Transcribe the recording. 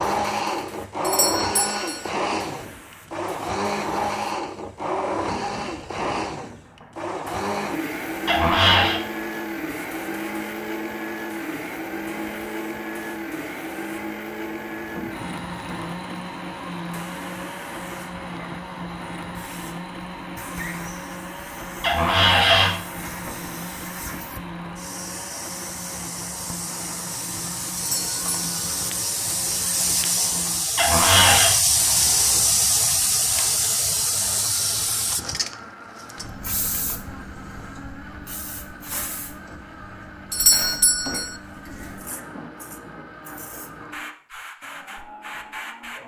(no speech)